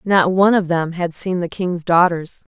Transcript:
Not one of them had seen the king's daughters.